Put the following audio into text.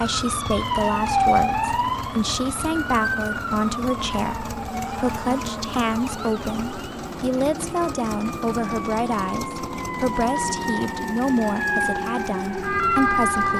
as she spake the last words, and she sank backward onto her chair, her clenched hands open. The lids fell down over her bright eyes. Her breast heaved no more as it had done, and presently